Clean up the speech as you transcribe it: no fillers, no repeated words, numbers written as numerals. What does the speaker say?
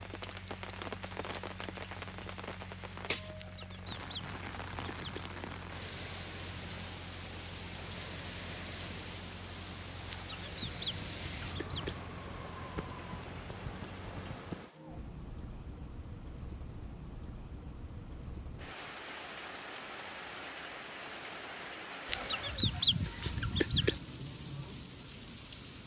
(no speech)